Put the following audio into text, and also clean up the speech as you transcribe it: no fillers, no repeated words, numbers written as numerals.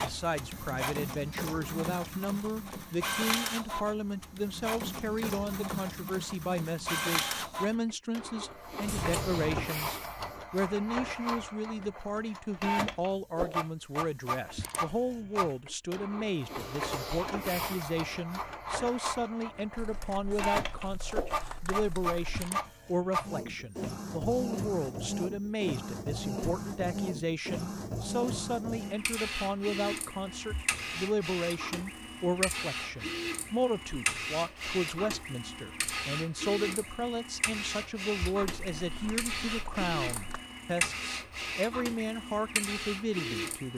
Besides private adventurers without number, the king and parliament themselves carried on the controversy by messages, remonstrances, and declarations, where the nation was really the party to whom all arguments were addressed. The whole world stood amazed at this important accusation, so suddenly entered upon without concert, deliberation, or reflection. The whole world stood amazed at this important accusation, so suddenly entered upon without concert, deliberation, or reflection. Multitudes flocked towards Westminster, and insulted the prelates and such of the lords as adhered to the crown. Every man hearkened with avidity to the